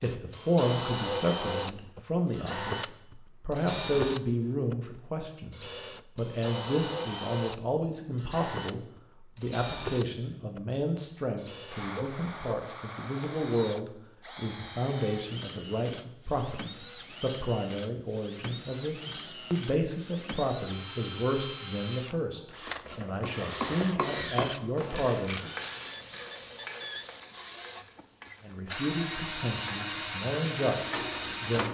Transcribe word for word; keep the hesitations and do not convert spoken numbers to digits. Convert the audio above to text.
If the form could be separated from the object, perhaps there would be room for questions, but as this is almost always impossible, the application of man's strength to the different parts of the visible world is the foundation of the right of property, the primary origin of wisdom. The basis of property is worse than the first, and I shall soon ask your pardon and refute his pretensions more unjust than